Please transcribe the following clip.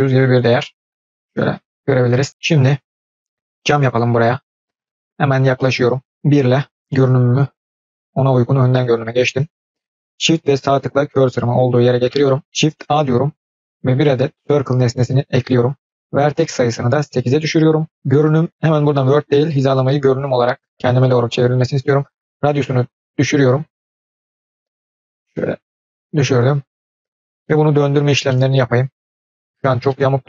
gibi bir değer şöyle görebiliriz. Şimdi cam yapalım buraya. Hemen yaklaşıyorum. 1 ile görünümümü ona uygun önden görünüme geçtim. Shift ve sağ tıkla cursor'ımı olduğu yere getiriyorum. Shift A diyorum ve bir adet circle nesnesini ekliyorum. Vertex sayısını da 8'e düşürüyorum. Görünüm hemen buradan word değil hizalamayı görünüm olarak kendime doğru çevrilmesini istiyorum. Radyusunu düşürüyorum. Şöyle düşürdüm. Ve bunu döndürme işlemlerini yapayım. Şu an çok yamuk